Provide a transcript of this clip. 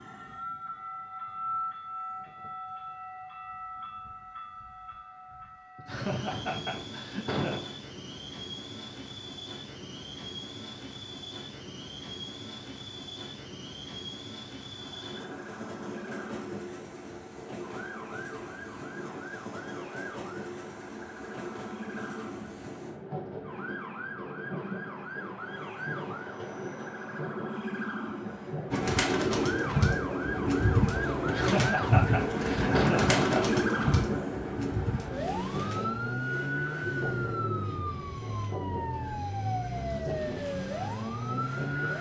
(no speech)